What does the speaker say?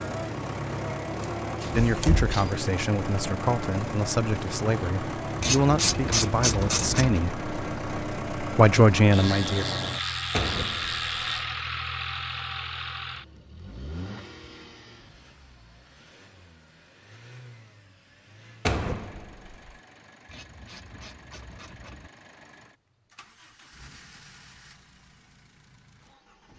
In your future conversation with Mr. Carlton on the subject of slavery, you will not speak of the Bible as sustaining. Why, Georgiana, my dear.